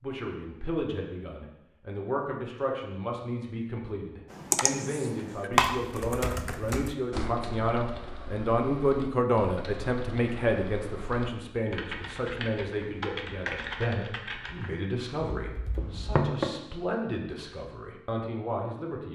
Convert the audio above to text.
Butchery and pillage had begun, and the work of destruction must needs be completed. In vain did Fabrizio Colonna, Ranunzio di Maxiano, and Don Ugo di Cordona attempt to make head against the French and Spaniards with such men as they could get together. Then he made a discovery, such a splendid discovery. Valentine Roy his liberty